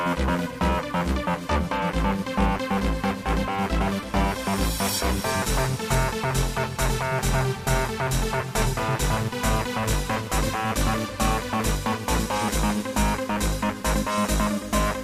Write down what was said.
(no speech)